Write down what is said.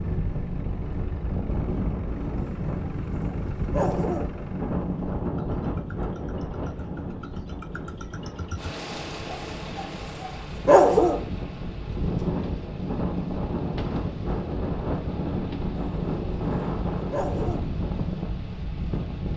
(no speech)